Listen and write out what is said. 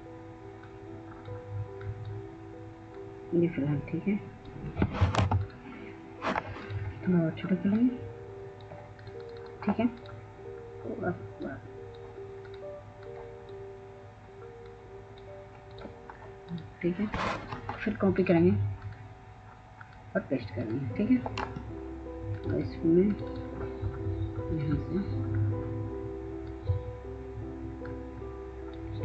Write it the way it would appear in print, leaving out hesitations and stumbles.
ये फिलहाल ठीक है। थोड़ा और छोटा कर लेंगे, ठीक है। ठीक है, फिर कॉपी करेंगे और पेस्ट करेंगे, ठीक है। और इसमें यहाँ से